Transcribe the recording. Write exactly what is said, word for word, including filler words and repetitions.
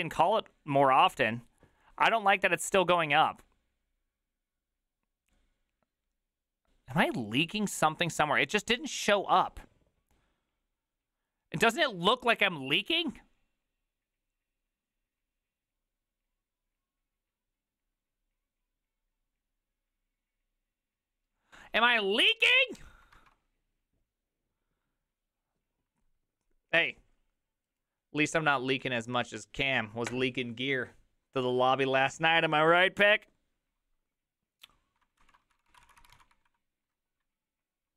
and call it more often. I don't like that it's still going up. Am I leaking something somewhere? It just didn't show up. And doesn't it look like I'm leaking? Am I leaking? Hey, at least I'm not leaking as much as Cam was leaking gear to the lobby last night. Am I right, Pick?